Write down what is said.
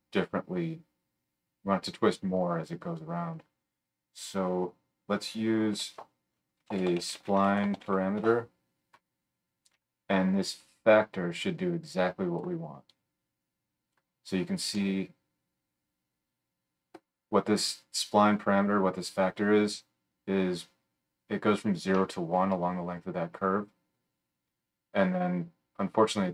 differently. You want it to twist more as it goes around. So let's use a spline parameter, and this factor should do exactly what we want. So you can see what this spline parameter, what this factor is it goes from 0 to 1 along the length of that curve. And then, unfortunately,